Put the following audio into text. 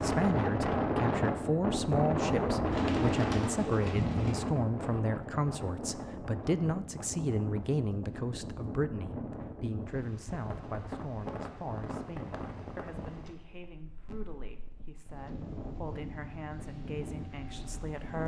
Spaniards captured 4 small ships, which had been separated in the storm from their consorts, but did not succeed in regaining the coast of Brittany, being driven south by the storm as far as Spain. Her has been behaving brutally, he said, holding her hands and gazing anxiously at her.